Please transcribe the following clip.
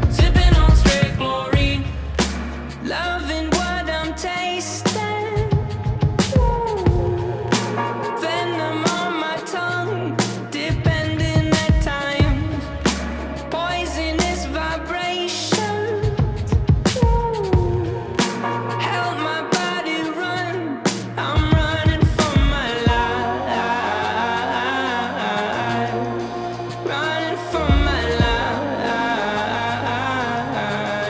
Sipping on straight chlorine, loving what I'm tasting. Venom on my tongue, depending at times. Poisonous vibrations help my body run. I'm running for my life, running for my life.